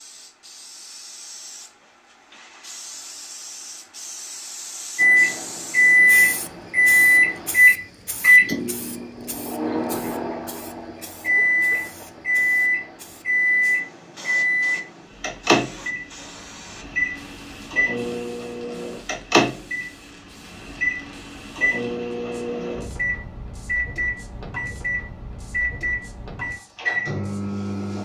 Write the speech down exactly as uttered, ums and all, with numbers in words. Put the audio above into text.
(no speech)